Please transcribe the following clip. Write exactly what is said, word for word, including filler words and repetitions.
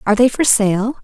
Are they for sale?